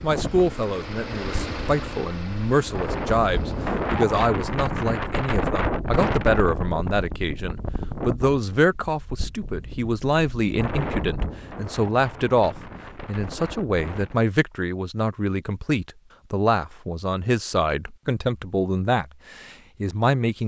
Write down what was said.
My schoolfellows met me with spiteful and merciless gibes, because I was not like any of them. I got the better of him on that occasion, but though Zverkov was stupid, he was lively and impudent, and so laughed it off, and in such a way that my victory was not really complete. The laugh was on his side. More contemptible than that is my making